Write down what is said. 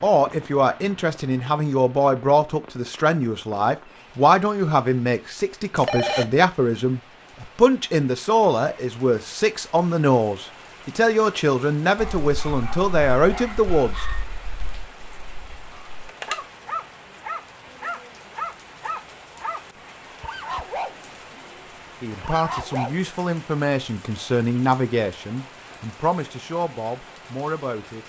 Or if you are interested in having your boy brought up to the strenuous life, why don't you have him make 60 copies of the aphorism, "A punch in the solar is worth 6 on the nose." You tell your children never to whistle until they are out of the woods. He imparted some useful information concerning navigation and promised to show Bob more about it